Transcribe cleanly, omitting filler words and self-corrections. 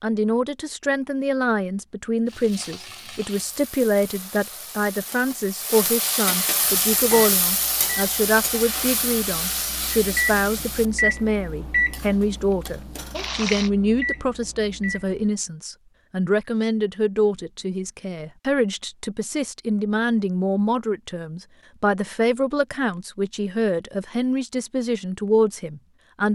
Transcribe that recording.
and in order to strengthen the alliance between the princes, it was stipulated that either Francis or his son, the Duke of Orleans, as should afterwards be agreed on, should espouse the Princess Mary, Henry's daughter. She then renewed the protestations of her innocence and recommended her daughter to his care, encouraged to persist in demanding more moderate terms by the favourable accounts which he heard of Henry's disposition towards him, and